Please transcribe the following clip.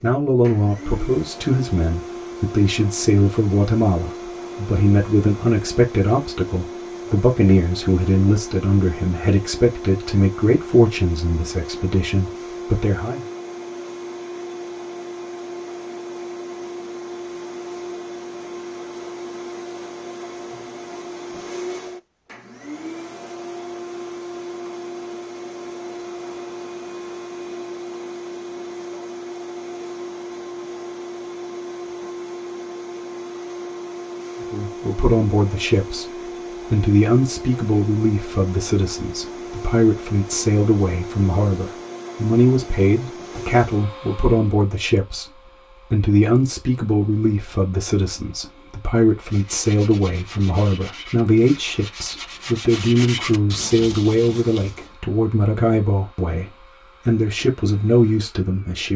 Now Lolonois proposed to his men that they should sail for Guatemala, but he met with an unexpected obstacle. The buccaneers who had enlisted under him had expected to make great fortunes in this expedition, but their high were put on board the ships, and to the unspeakable relief of the citizens, the pirate fleet sailed away from the harbor. The money was paid, the cattle were put on board the ships, and to the unspeakable relief of the citizens, the pirate fleet sailed away from the harbor. Now the 8 ships, with their demon crews, sailed away over the lake toward Maracaibo way, and their ship was of no use to them as she